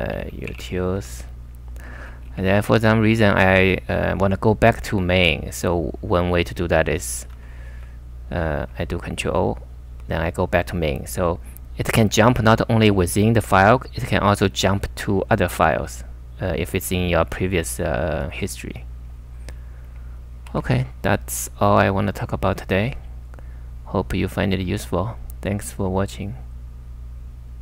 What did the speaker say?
utils. And then for some reason I want to go back to main. So one way to do that is I do Control, then I go back to main. So it can jump not only within the file, it can also jump to other files if it's in your previous history. Okay, that's all I want to talk about today. Hope you find it useful. Thanks for watching.